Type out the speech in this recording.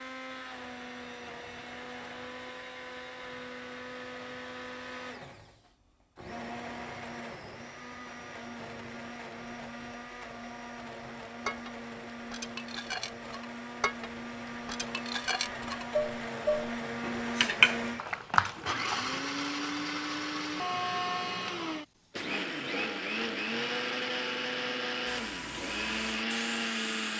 (no speech)